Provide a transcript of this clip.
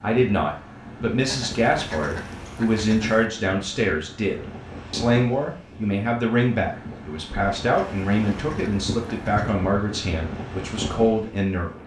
I did not, but Mrs. Gaspard, who was in charge downstairs, did. Miss Langmore, you may have the ring back. It was passed out, and Raymond took it and slipped it back on Margaret's hand, which was cold and nervous.